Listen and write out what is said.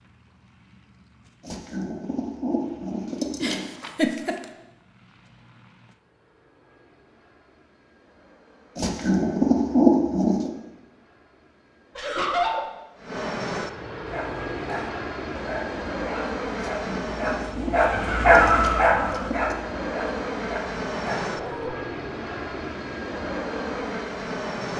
(no speech)